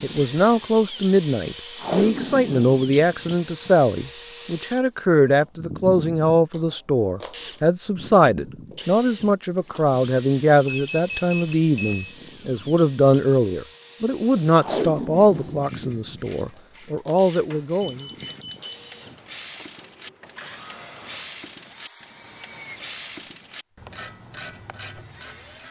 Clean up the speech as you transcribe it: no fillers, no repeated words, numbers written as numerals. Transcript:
It was now close to midnight, and the excitement over the accident to Sally, which had occurred after the closing hour for the store, had subsided, not as much of a crowd having gathered at that time of the evening as would have done earlier. But it would not stop all the clocks in the store, or all that were going.